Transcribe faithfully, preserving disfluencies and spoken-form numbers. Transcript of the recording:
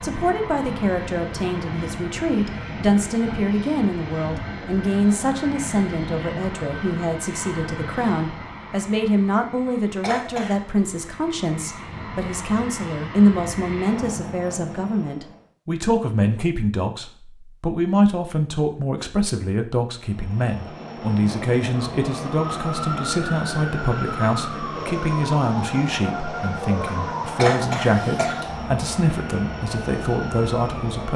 Supported by the character obtained in his retreat, Dunstan appeared again in the world and gained such an ascendant over Edred, who had succeeded to the crown, as made him not only the director of that prince's conscience, but his counselor in the most momentous affairs of government. We talk of men keeping dogs, but we might often talk more expressively of dogs keeping men. On these occasions, it is the dog's custom to sit outside the public house, keeping his eye on a few sheep and thinking, furs and jackets, and to sniff at them as if they thought those articles of